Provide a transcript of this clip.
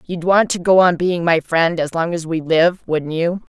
You'd want to go on being my friend as long as we live, wouldn't you?